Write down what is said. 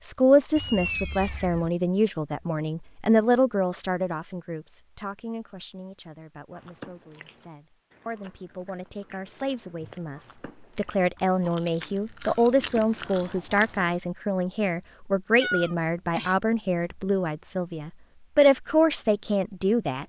School was dismissed with less ceremony than usual that morning, and the little girls started off in groups, talking and questioning each other about what Miss Rosalie had said. "Northern people want to take our slaves away from us," declared Eleanor Mayhew, the oldest girl in school, whose dark eyes and curling hair were greatly admired by auburn-haired, blue-eyed Sylvia. "But of course they can't do that.